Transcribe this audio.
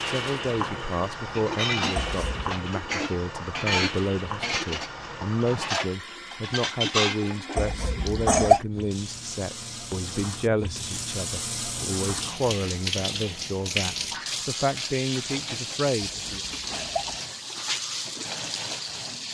Several days would pass before any news got from the Macclesfield to the ferry below the hospital, and most of them had not had their wounds dressed or their broken limbs set, always been jealous of each other, always quarrelling about this or that, the fact being that each was afraid of the other.